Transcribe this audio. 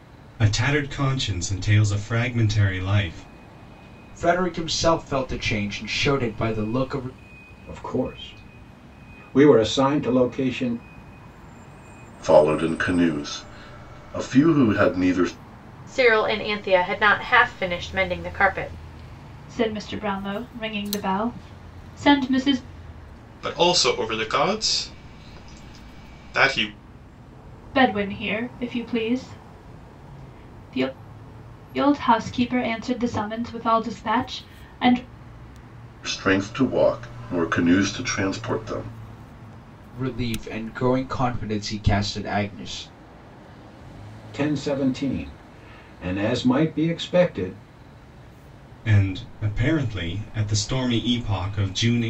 A tattered conscience entails a fragmentary life. Frederick himself felt the change and showed it by the look of... Of course. We were assigned to location. Followed in canoes. A few who had neither... Cyril and Anthea had not half finished mending the carpet. Said Mr. Brownlow, ringing the bell. Send Mrs... But also over the gods? That he... Bedwin here, if you please. The old housekeeper answered the summons with all dispatch, and... Strength to walk, nor canoes to transport them. Relief and growing confidence he cast at Agnes. 10:17, and as might be expected... And, apparently, at the stormy epoch of June